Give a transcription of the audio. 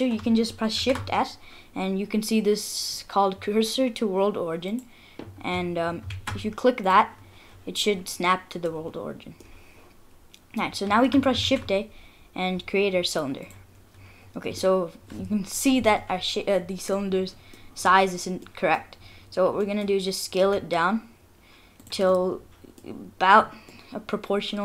you can just press Shift S, and you can see this called Cursor to World Origin, and if you click that, it should snap to the world origin. Alright, so now we can press Shift A and create our cylinder. Okay, so you can see that our the cylinder's size isn't correct. So what we're gonna do is just scale it down till about a proportional